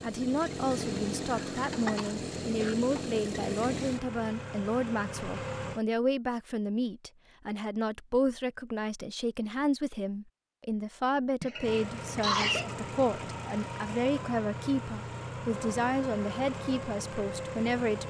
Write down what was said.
Had he not also been stopped that morning in a remote lane by Lord Winterburn and Lord Maxwell on their way back from the meet, and had not both recognized and shaken hands with him in the far better paid service of the court, and a very clever keeper, with desires on the head keeper's post whenever it